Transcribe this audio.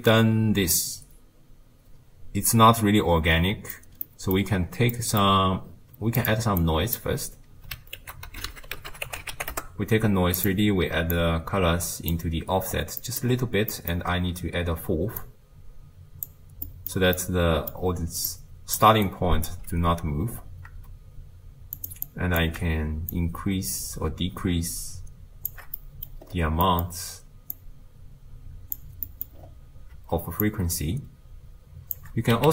done this. It's not really organic, so we can add some noise first. We take a noise 3D, we add the colors into the offset just a little bit, and I need to add a 4th. So that's all this starting point do not move. And I can increase or decrease the amount of frequency. You can also